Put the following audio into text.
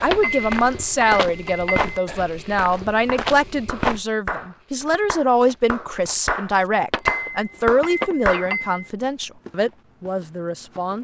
I would give a month's salary to get a look at those letters now, but I neglected to preserve them. His letters had always been crisp and direct, and thoroughly familiar and confidential. It was the response.